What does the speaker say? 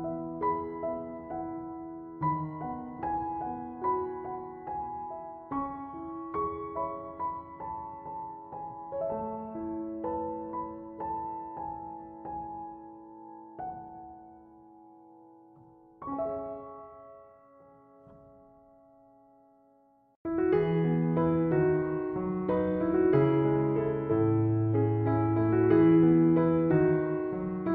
(no speech)